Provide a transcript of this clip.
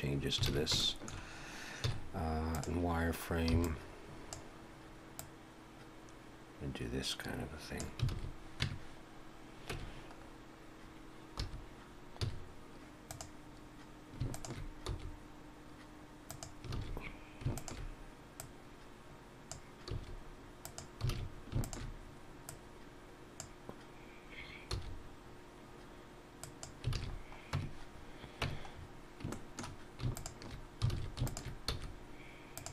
changes to this. And wireframe, and do this kind of a thing.